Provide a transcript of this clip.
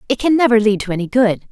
It can never lead to any good.